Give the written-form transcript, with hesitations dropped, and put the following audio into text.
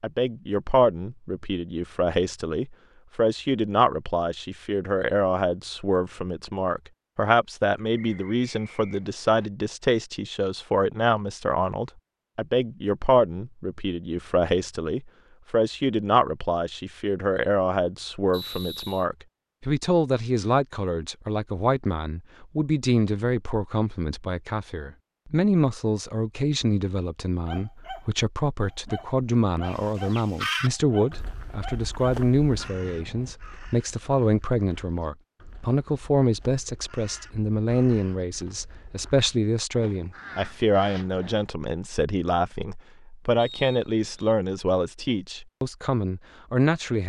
"I beg your pardon," repeated Euphra hastily, for as Hugh did not reply, she feared her arrow had swerved from its mark. "Perhaps that may be the reason for the decided distaste he shows for it now, Mr. Arnold." "I beg your pardon," repeated Euphra hastily, for as Hugh did not reply, she feared her arrow had swerved from its mark. To be told that he is light-coloured, or like a white man, would be deemed a very poor compliment by a Kaffir. Many muscles are occasionally developed in man, which are proper to the quadrumana or other mammals. Mr. Wood, after describing numerous variations, makes the following pregnant remark. Conical form is best expressed in the Melanian races, especially the Australian. "I fear I am no gentleman," said he, laughing, "but I can at least learn as well as teach." Most common are naturally